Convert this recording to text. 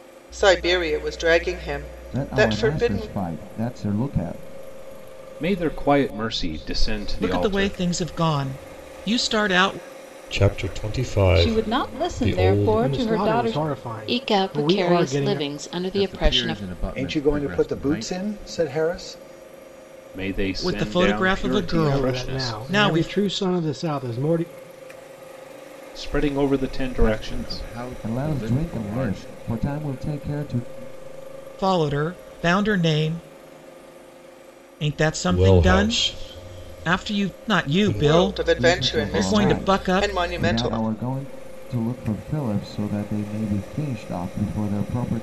Siberia was dragging him. That forbidden... That's their lookout. May their quiet mercy descend to the altar. Look at the way things have gone. You start out... Chapter 25. She would not listen, therefore, to her daughter's eke out precarious livings under the oppression of... Ain't you going to put the boots in? Said Harris. May they send with the photograph of a girl. Now every true son of the South is Morty. Spreading over the 10 directions. Allow drink and live, for time will take care to... Followed her, found her name. Ain't that something done? After you, not you, Bill. World of adventure and mystery, going to buck up and monumental. Now we're going to look for Phillips so that they may be finished off before their proper